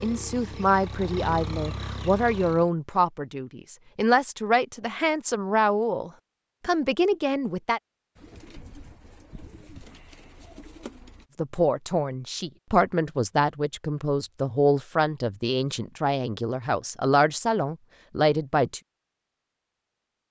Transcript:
In sooth, my pretty idler, what are your own proper duties, unless to write to the handsome Raoul? Come, begin again with that the poor torn sheet. Apartment was that which composed the whole front of the ancient triangular house, a large salon, lighted by two